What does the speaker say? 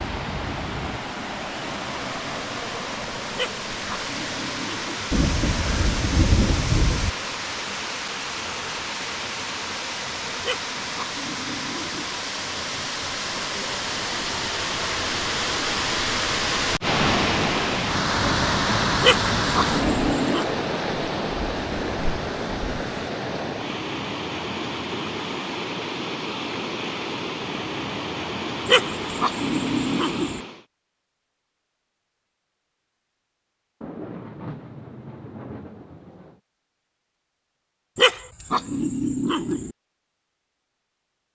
(no speech)